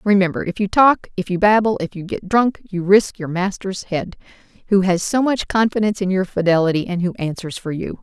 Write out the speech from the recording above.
Remember, if you talk, if you babble, if you get drunk, you risk your master's head, who has so much confidence in your fidelity and who answers for you.